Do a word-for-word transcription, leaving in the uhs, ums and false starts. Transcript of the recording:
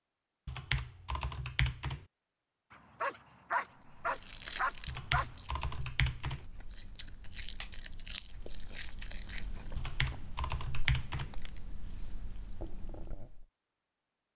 (no speech)